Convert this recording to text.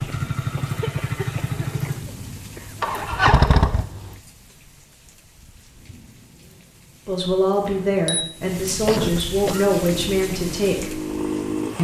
Will all be there, and the soldiers won't know which man to take.